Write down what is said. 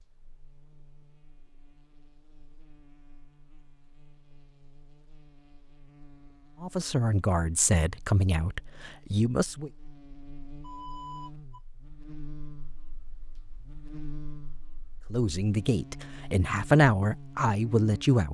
Officer on guard said, coming out, "You must wait." Closing the gate. "In half an hour, I will let you out."